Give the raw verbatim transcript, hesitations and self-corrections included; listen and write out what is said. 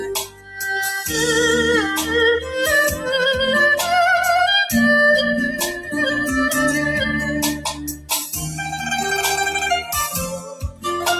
(no speech)